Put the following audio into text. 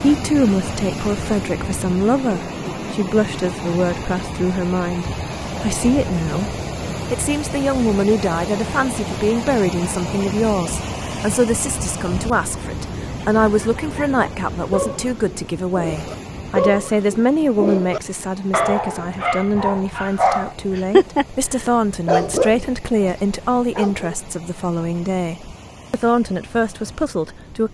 He too must take poor Frederick for some lover. She blushed as the word passed through her mind. I see it now. It seems the young woman who died had a fancy for being buried in something of yours, and so the sisters come to ask for it, and I was looking for a nightcap that wasn't too good to give away. I dare say there's many a woman makes as sad a mistake as I have done and only finds it out too late. Mr. Thornton went straight and clear into all the interests of the following day. Mr. Thornton at first was puzzled to